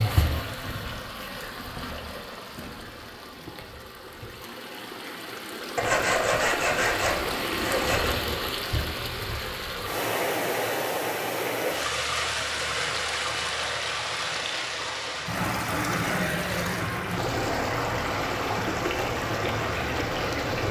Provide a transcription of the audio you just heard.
(no speech)